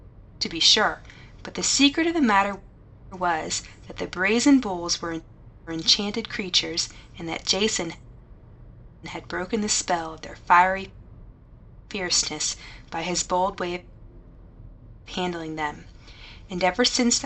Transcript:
to be sure, but the secret of the matter was that the brazen bulls were enchanted creatures, and that Jason had broken the spell of their fiery fierceness by his bold way of handling them. And ever since